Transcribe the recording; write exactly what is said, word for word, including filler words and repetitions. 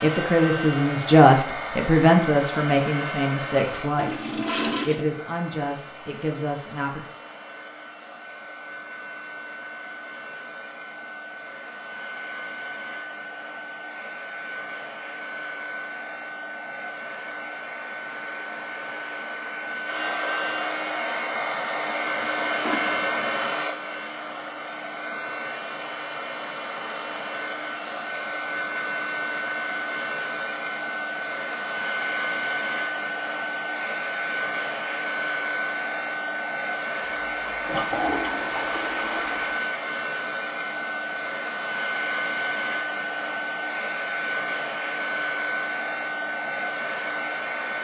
If the criticism is just, it prevents us from making the same mistake twice. If it is unjust, it gives us an opportunity.